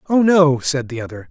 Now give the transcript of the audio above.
"Oh no," said the other.